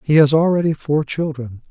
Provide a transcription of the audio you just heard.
He has already 4 children.